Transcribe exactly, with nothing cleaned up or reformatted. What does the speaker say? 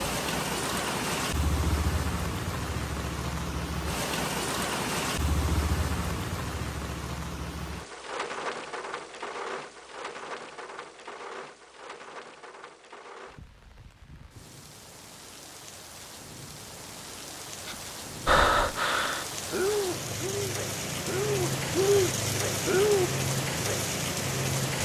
Ooh.